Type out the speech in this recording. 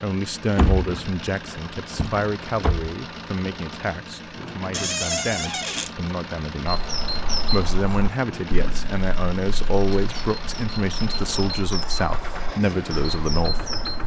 Only stern orders from Jackson kept his fiery cavalry from making attacks, which might have done damage, but not damage enough. Most of them were inhabited yet, and their owners always brought information to the soldiers of the south, never to those of the north.